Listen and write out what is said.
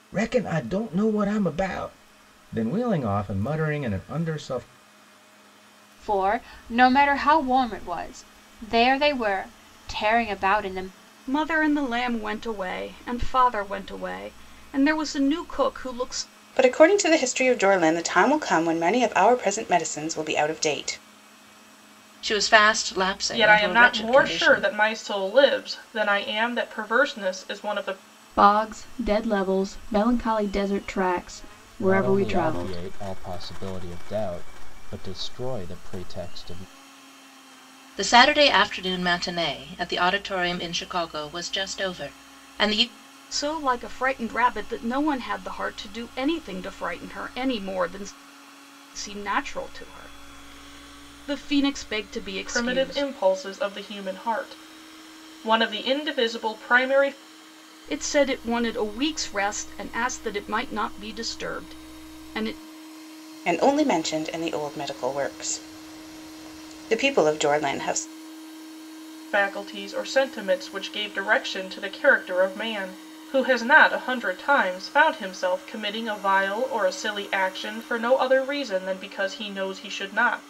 Reckon I don't know what I'm about." Then wheeling off and muttering in an underself. For, no matter how warm it was, there they were, tearing about in them. Mother and the lamb went away, and father went away, and there was a new cook who looks. But according to the history of Dore-lyn, the time will come when many of our present medicines will be out of date. She was fast lapsing. Yet I am not more sure that my soul lives than I am that perverseness is one of the bogs, dead levels, melancholy desert tracks, wherever we traveled. Not only obviate all possibility of doubt, but destroy the pretext of. The Saturday afternoon matinee at the auditorium in Chicago was just over, and the so like a frightened rabbit that no one had the heart to do anything to frighten her any more than seemed natural to her. The phoenix begged to be excused. Primitive impulses of the human heart. One of the indivisible primary. It said it wanted a week's rest and asked that it might not be disturbed, and only mentioned in the old medical works. The people of Dore-lyn have faculties or sentiments which gave direction to the character of man, who has not 100 times found himself committing a vile or a silly action for no other reason than because he knows he should not.